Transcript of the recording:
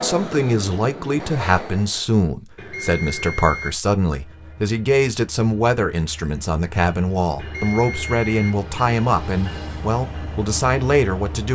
"Something is likely to happen soon," said Mr. Parker suddenly, as he gazed at some weather instruments on the cabin wall. "Some ropes ready and we'll tie him up and, well, we'll decide later what to do